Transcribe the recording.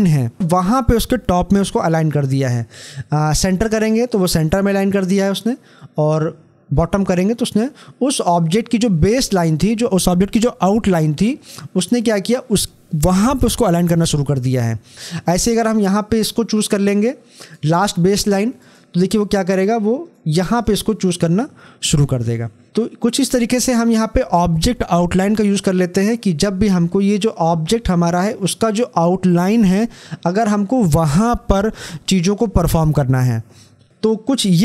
है वहाँ पे उसके टॉप में उसको अलाइन कर दिया है। सेंटर करेंगे तो वो सेंटर में अलाइन कर दिया है उसने, और बॉटम करेंगे तो उसने उस ऑब्जेक्ट की जो बेस लाइन थी, जो उस ऑब्जेक्ट की जो आउटलाइन थी, उसने क्या किया, उस वहाँ पे उसको अलाइन करना शुरू कर दिया है। ऐसे अगर हम यहाँ पे इसको चूज़ कर लेंगे लास्ट बेस लाइन, तो देखिए वो क्या करेगा, वो यहाँ पे इसको चूज़ करना शुरू कर देगा। तो कुछ इस तरीके से हम यहाँ पे ऑब्जेक्ट आउटलाइन का यूज़ कर लेते हैं कि जब भी हमको ये जो ऑब्जेक्ट हमारा है उसका जो आउटलाइन है, अगर हमको वहाँ पर चीज़ों को परफॉर्म करना है तो कुछ